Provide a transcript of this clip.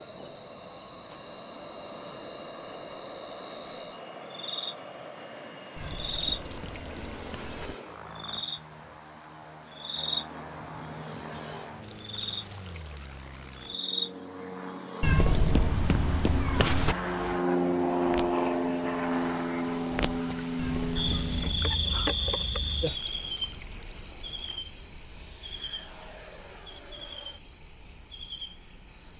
(no speech)